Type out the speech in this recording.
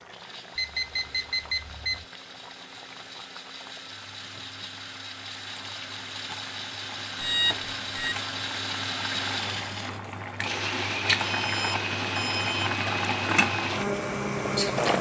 (no speech)